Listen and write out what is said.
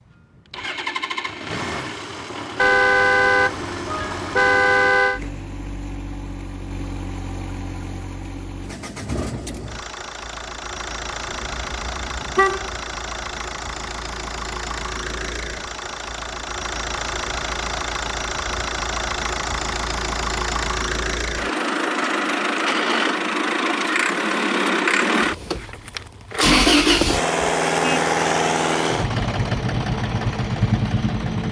(no speech)